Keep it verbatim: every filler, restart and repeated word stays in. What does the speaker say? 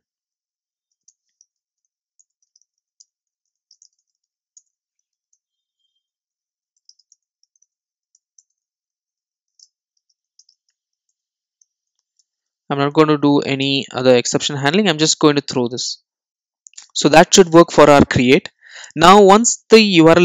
I'm not going to do any other exception handling. I'm just going to throw this. So that should work for our create. Now once the U R L